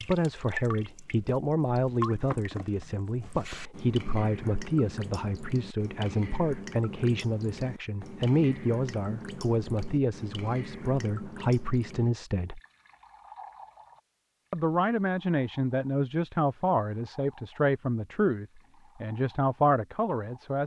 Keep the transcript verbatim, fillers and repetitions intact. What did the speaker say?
But as for Herod, he dealt more mildly with others of the assembly, but he deprived Matthias of the high priesthood as in part an occasion of this action, and made Joazar, who was Matthias's wife's brother, high priest in his stead. The right imagination that knows just how far it is safe to stray from the truth, and just how far to color it so as